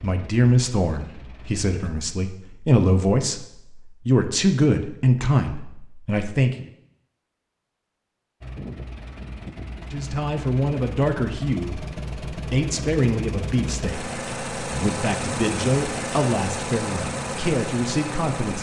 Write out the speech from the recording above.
"My dear Miss Thorne," he said earnestly, in a low voice, "you are too good and kind, and I thank you. It is time for one of a darker hue. Ate sparingly of a beefsteak. Went back to bid Joe a last farewell, care to receive confidence